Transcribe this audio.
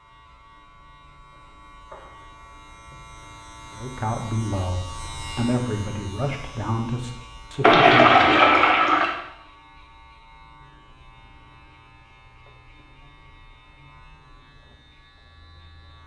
Broke out below, and everybody rushed down to sufficient.